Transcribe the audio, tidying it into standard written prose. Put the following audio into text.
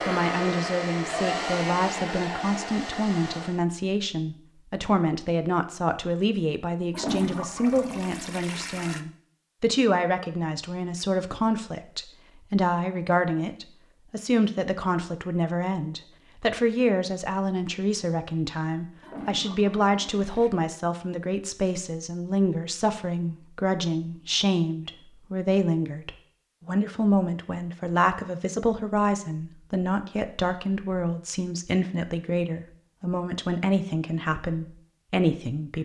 For my undeserving sake, their lives had been a constant torment of renunciation, a torment they had not sought to alleviate by the exchange of a single glance of understanding. The two I recognized were in a sort of conflict, and I, regarding it, assumed that the conflict would never end, that for years, as Alan and Teresa reckoned time, I should be obliged to withhold myself from the great spaces and linger, suffering, grudging, shamed, where they lingered. A wonderful moment when, for lack of a visible horizon, the not yet darkened world seems infinitely greater, a moment when anything can happen, anything be